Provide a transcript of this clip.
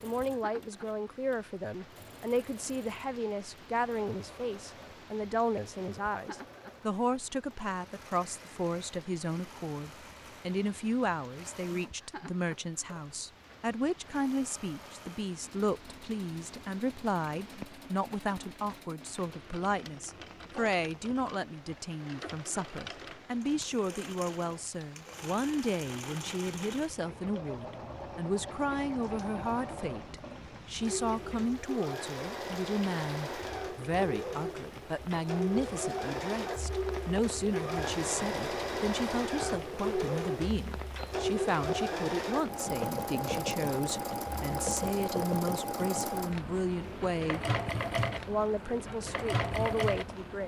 The morning light was growing clearer for them, and they could see the heaviness gathering in his face and the dullness in his eyes. The horse took a path across the forest of his own accord, and in a few hours they reached the merchant's house, at which kindly speech the beast looked pleased and replied, not without an awkward sort of politeness, "Pray do not let me detain you from supper, and be sure that you are well served." One day, when she had hid herself in a wood and was crying over her hard fate, she saw coming towards her a little man, very ugly but magnificently dressed. No sooner had she said it than she felt herself quite another being. She found she could at once say anything she chose, and say it in the most graceful and brilliant way. Along the principal street all the way to the bridge.